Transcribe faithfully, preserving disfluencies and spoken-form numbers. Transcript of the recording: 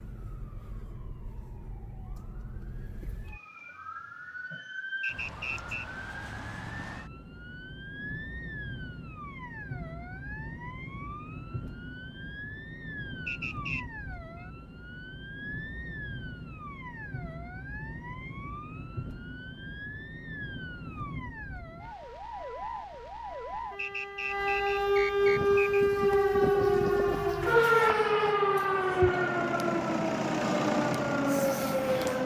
(no speech)